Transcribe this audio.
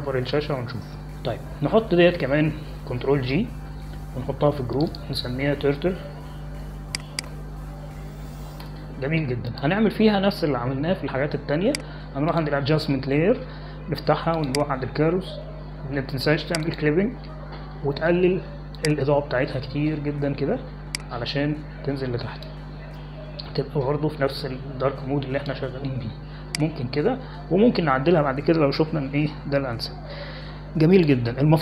نكبر الشاشة ونشوف. طيب نحط ديت كمان كنترول جي ونحطها في جروب نسميها تيرتل. جميل جدا. هنعمل فيها نفس اللي عملناه في الحاجات التانية. هنروح عند الادجستمنت لاير نفتحها ونروح عند الكيرفز. متنساش تعمل كليبنج وتقلل الاضاءة بتاعتها كتير جدا كده علشان تنزل لتحت، تبقى برضه في نفس الدارك مود اللي احنا شغالين بيه. ممكن كده وممكن نعدلها بعد كده لو شفنا ان ايه ده الانسب. جميل جدا.